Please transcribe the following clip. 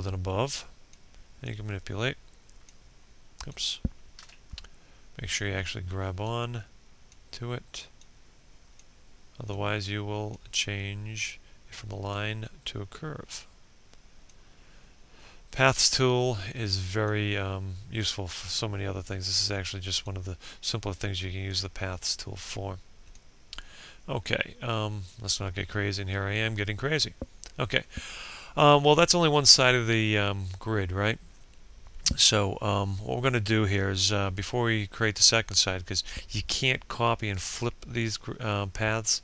than above. And you can manipulate. Oops. Make sure you actually grab on to it. Otherwise you will change from a line to a curve. Paths tool is very useful for so many other things. This is actually just one of the simpler things you can use the Paths tool for. Okay, let's not get crazy, and here I am getting crazy. Okay, well that's only one side of the grid, right? So what we're going to do here is before we create the second side, because you can't copy and flip these paths,